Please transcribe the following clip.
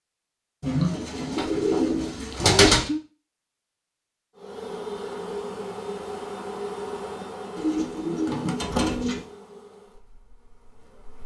(no speech)